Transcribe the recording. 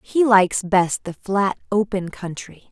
He likes best the flat, open country.